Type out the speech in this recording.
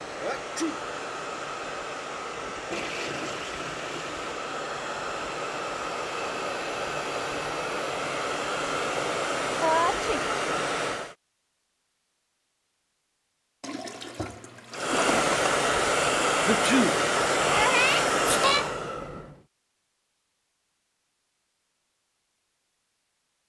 (no speech)